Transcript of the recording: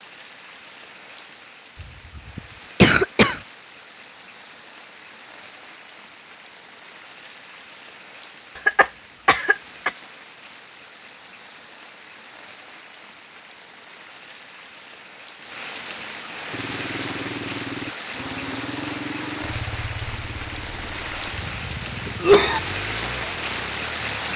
(no speech)